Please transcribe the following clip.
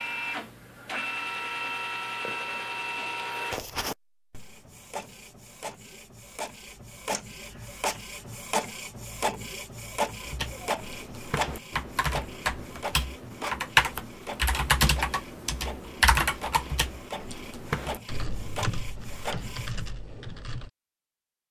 (no speech)